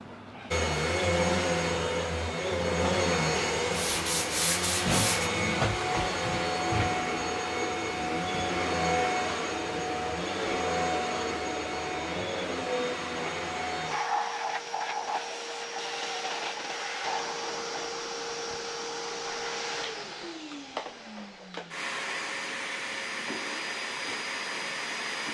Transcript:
(no speech)